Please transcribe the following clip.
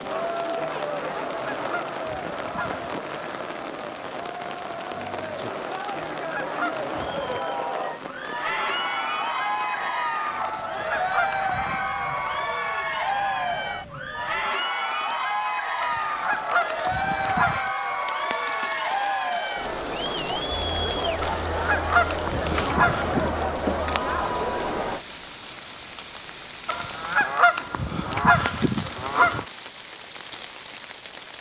(no speech)